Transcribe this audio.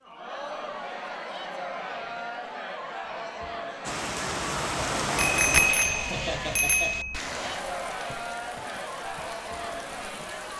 (no speech)